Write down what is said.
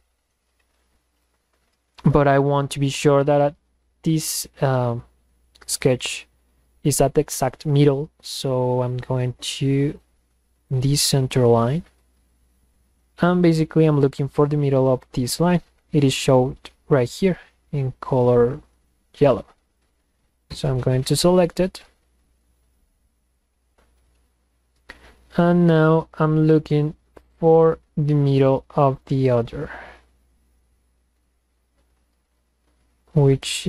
but I want to be sure that this sketch is at the exact middle, so I'm going to this center line, and basically I'm looking for the middle of this line. It is showed right here in color yellow, so I'm going to select it, and now I'm looking for the middle of the other, which